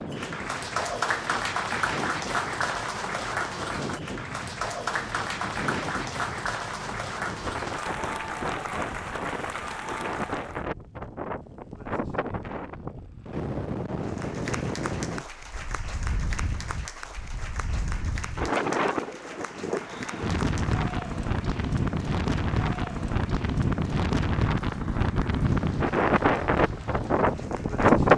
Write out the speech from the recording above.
(no speech)